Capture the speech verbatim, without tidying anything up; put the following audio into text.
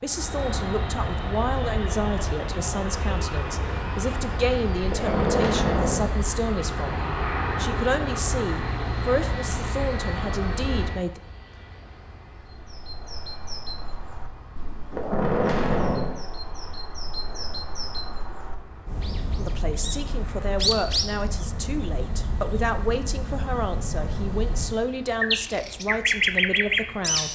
Missus Thornton looked up with wild anxiety at her son's countenance, as if to gain the interpretation of the sudden stillness from him. She could only see, for if Mister Thornton had indeed made the place seeking for their work, now it is too late. But without waiting for her answer, he went slowly down the steps right into the middle of the crowd.